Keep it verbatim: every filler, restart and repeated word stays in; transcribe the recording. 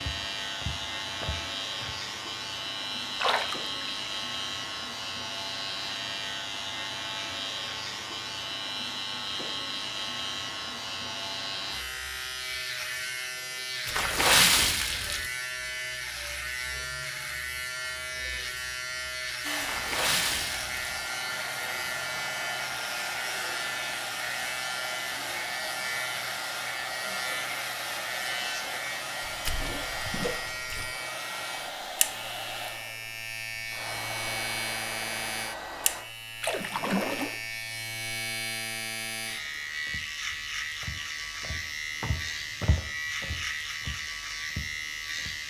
(no speech)